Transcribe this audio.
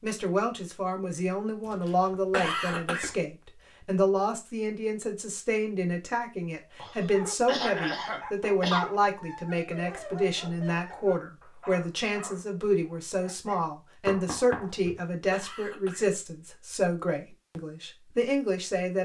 Mr. Welch's farm was the only one along the lake that had escaped, and the loss the Indians had sustained in attacking it had been so heavy that they were not likely to make an expedition in that quarter, where the chances of booty were so small and the certainty of a desperate resistance so great. The English say that